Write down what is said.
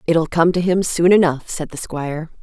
"It'll come to him soon enough," said the squire.